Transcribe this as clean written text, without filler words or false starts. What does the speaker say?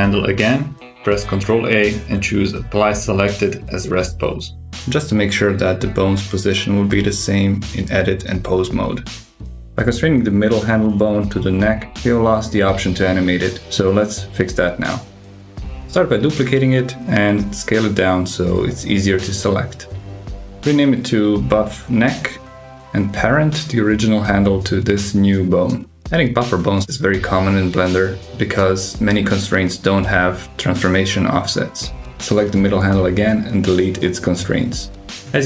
Handle again, press Ctrl A and choose Apply Selected as Rest Pose, just to make sure that the bone's position will be the same in Edit and Pose mode. By constraining the middle handle bone to the neck, we lost the option to animate it, so let's fix that now. Start by duplicating it and scale it down so it's easier to select. Rename it to Buff Neck and parent the original handle to this new bone. Adding buffer bones is very common in Blender because many constraints don't have transformation offsets. Select the middle handle again and delete its constraints.